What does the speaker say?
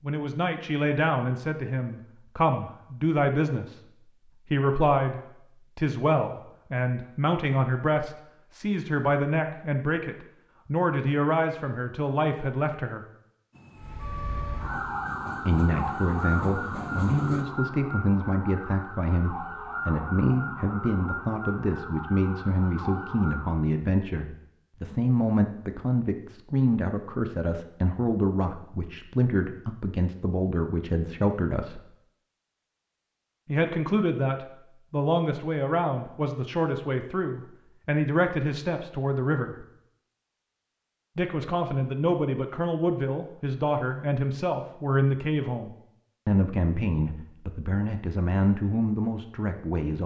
When it was night she lay down and said to him, "Come, do thy business." He replied, "'Tis well," and, mounting on her breast, seized her by the neck and brake it, nor did he arise from her till life had left to her. Any night, for example, when neighbors the Stapletons might be attacked by him, and it may have been the thought of this which made Sir Henry so keen upon the adventure. The same moment the convict screamed out a curse at us and hurled a rock which splintered up against the boulder which had sheltered us. He had concluded that the longest way around was the shortest way through, and he directed his steps toward the river. Dick was confident that nobody but Colonel Woodville, his daughter, and himself were in the cave home. Man of campaign, but the baronet is a man to whom the most direct way is